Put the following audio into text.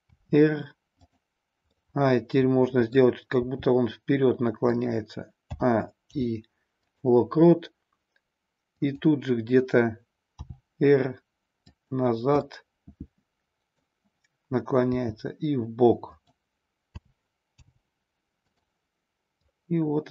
R. И теперь можно сделать, как будто он вперед наклоняется. И локрот. И тут же где-то R назад наклоняется и в бок. И вот